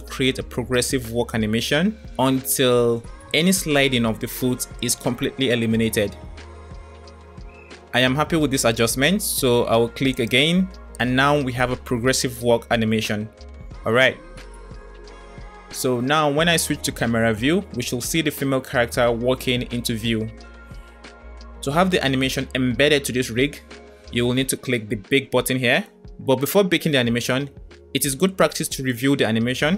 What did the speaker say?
create a progressive walk animation until any sliding of the foot is completely eliminated. I am happy with this adjustment, so I will click again, and now we have a progressive walk animation. Alright, so now when I switch to camera view, we shall see the female character walking into view. To have the animation embedded to this rig, you will need to click the bake button here. But before baking the animation, it is good practice to review the animation